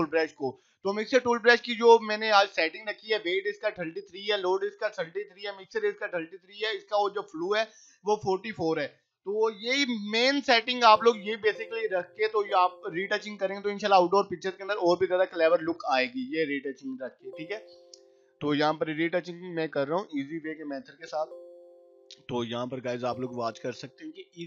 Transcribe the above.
Tool brush को। तो mixer tool brush की जो मैंने आज सेटिंग रखी है, वेट इसका 33 है, लोड इसका 33 है, मिक्सर इसका 33 है, इसका वो जो फ्लू है वो 44 है। तो यही मेन सेटिंग आप लोग ये बेसिकली रख के तो ये आप रीटचिंग करेंगे तो इंशाल्लाह आउटडोर पिक्चर के अंदर और भी ज्यादा क्लेवर लुक आएगी ये रीटचिंग रख के, ठीक है। तो यहाँ पर रीटचिंग मैं कर रहा हूँ इजी वे के मेथड के साथ। तो यहाँ पर गाइस आप लोग वॉच कर सकते हैं कि